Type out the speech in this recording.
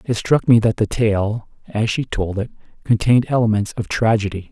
It struck me that the tale, as she told it, contained elements of tragedy.